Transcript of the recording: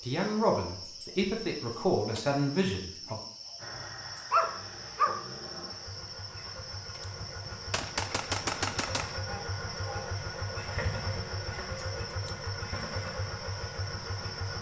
To young Robin, the epithet recalled a sudden vision of